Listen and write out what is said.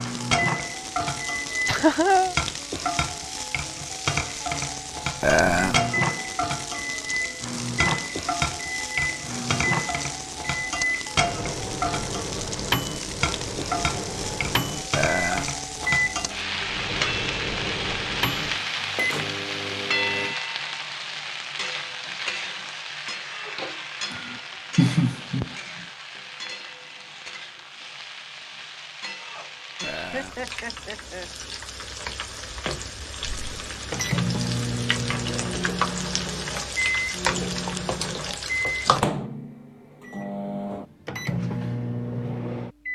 (no speech)